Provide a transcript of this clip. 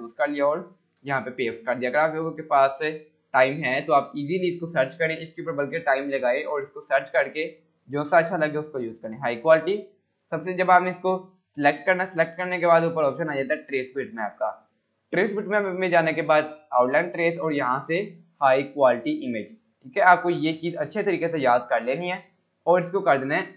Use कर लिया और यहाँ पे पेस्ट कर दिया। अगर आप लोगों के पास टाइम है तो आप इजीली इसको सर्च करें, इसके ऊपर बल्कि टाइम लगाए और इसको सर्च करके जो सा अच्छा लगे उसको यूज करें। हाई क्वालिटी सबसे जब आपने इसको सिलेक्ट करने के बाद ऊपर ऑप्शन आ जाता है ट्रेस बिटमैप का। ट्रेस बिटमैप में जाने के बाद आउटलाइन ट्रेस और यहाँ से हाई क्वालिटी इमेज। ठीक है, आपको ये चीज़ अच्छे तरीके से याद कर लेनी है और इसको कर देना है